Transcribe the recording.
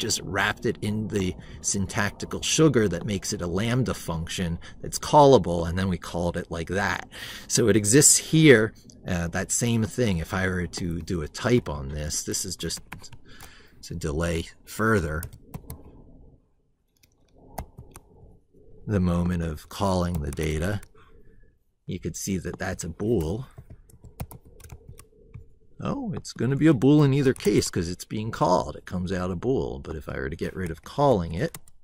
just wrapped it in the syntactical sugar that makes it a lambda function that's callable, and then we called it like that. So it exists here, that same thing. If I were to do a type on this, this is just to delay further the moment of calling the data. You could see that that's a bool. Oh, it's going to be a bool in either case because it's being called. It comes out a bool. But if I were to get rid of calling it,